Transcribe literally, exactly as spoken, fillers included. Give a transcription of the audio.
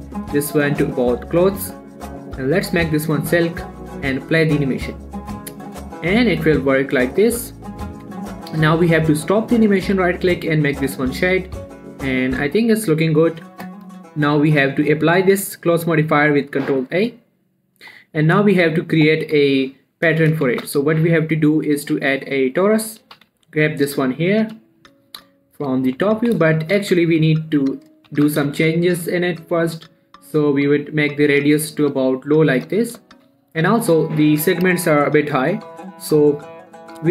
this one to about clothes, and let's make this one silk and play the animation, and it will work like this. Now we have to stop the animation, right click and make this one shade, and I think it's looking good. Now we have to apply this clothes modifier with control A, and now we have to create a pattern for it. So what we have to do is to add a torus, grab this one here from the top view, but actually we need to do some changes in it first. So we would make the radius to about low like this, and also the segments are a bit high, so